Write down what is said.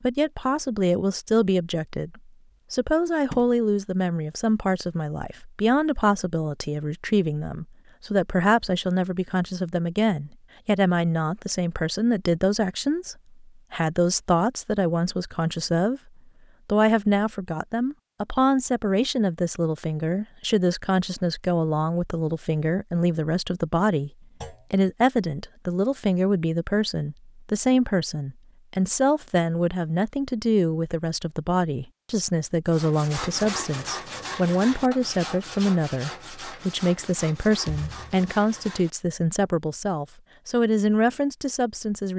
but yet possibly it will still be objected. Suppose I wholly lose the memory of some parts of my life, beyond a possibility of retrieving them, so that perhaps I shall never be conscious of them again. Yet am I not the same person that did those actions? Had those thoughts that I once was conscious of, though I have now forgot them? Upon separation of this little finger, should this consciousness go along with the little finger and leave the rest of the body, it is evident the little finger would be the person, the same person, and self then would have nothing to do with the rest of the body, consciousness that goes along with the substance, when one part is separate from another, which makes the same person, and constitutes this inseparable self. So it is in reference to substance's